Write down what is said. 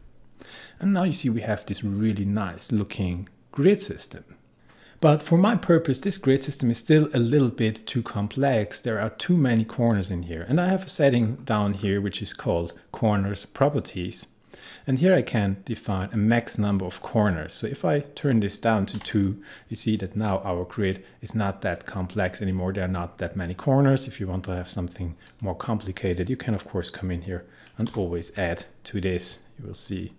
And now you see we have this really nice looking grid system. But for my purpose, this grid system is still a little bit too complex. There are too many corners in here. And I have a setting down here which is called corners properties. And here I can define a max number of corners. So if I turn this down to 2, you see that now our grid is not that complex anymore. There are not that many corners. If you want to have something more complicated, you can of course come in here and always add to this. You will see